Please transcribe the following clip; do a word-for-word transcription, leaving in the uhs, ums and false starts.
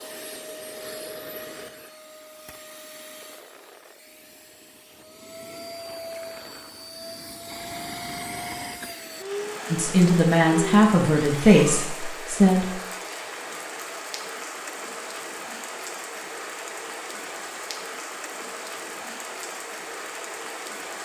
Into the man's half-averted face, said,